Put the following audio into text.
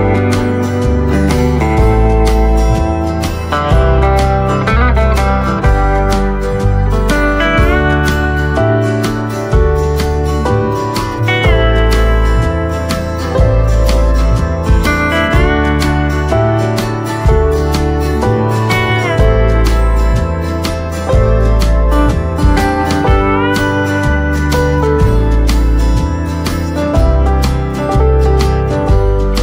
(no speech)